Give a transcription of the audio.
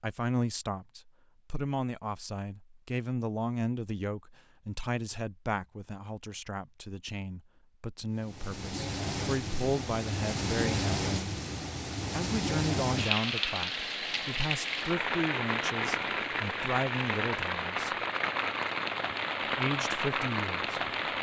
I finally stopped, put him on the offside, gave him the long end of the yoke, and tied his head back with a halter strap to the chain, but to no purpose, for he pulled by the head very heavily. As we journeyed on down the Platte, we passed thrifty ranches and thriving little towns, aged 50 years.